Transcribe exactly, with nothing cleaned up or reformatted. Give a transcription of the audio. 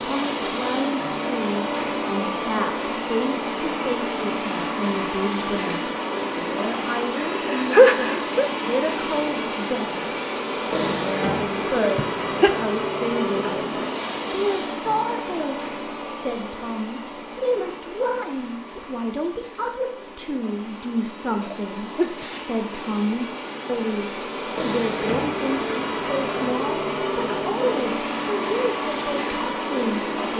And while they uh, sat face to face with him in the big bed, or hiding in the tent with a cold jacket, or at a bird coasting by. "We're startled," said Tommy. "We must run." "Why don't the other two do something?" said Tommy, only their boats ain't so small, but oh, so weird that they're talking.